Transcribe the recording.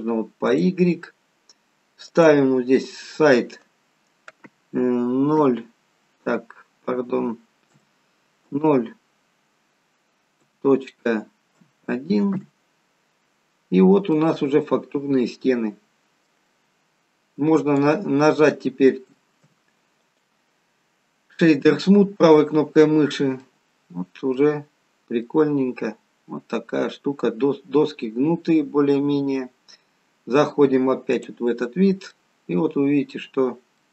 вот по Y. Ставим вот здесь сайт 0. Так, пардон. 0.1. И вот у нас уже фактурные стены. Можно нажать теперь Shader Smooth правой кнопкой мыши. Вот уже прикольненько. Вот такая штука. Доски гнутые более-менее. Заходим опять вот в этот вид. И вот вы видите, что